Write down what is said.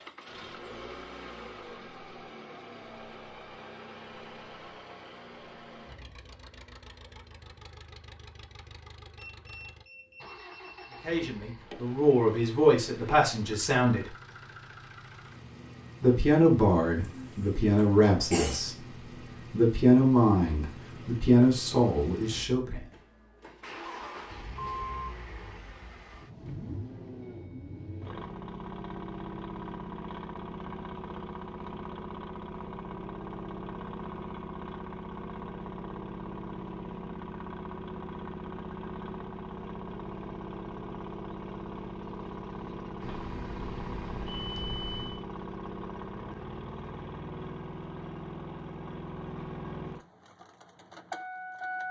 Occasionally, the roar of his voice at the passengers sounded. The piano bard, the piano rhapsodist, the piano mind, the piano soul is Chopin.